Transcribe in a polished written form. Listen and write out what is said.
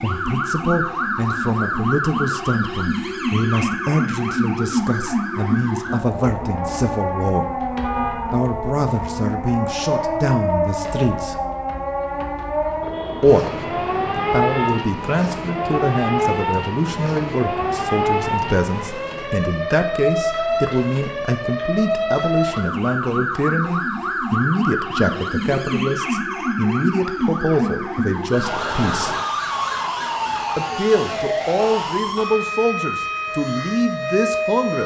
On principle and from a political standpoint, we must urgently discuss a means of averting civil war. Our brothers are being shot down in the streets. Order. Power will be transferred to the hands of the revolutionary workers, soldiers, and peasants, and in that case, it will mean a complete abolition of landlord tyranny, immediate check of the capitalists, immediate proposal of a just peace. Appeal to all reasonable soldiers to leave this Congress.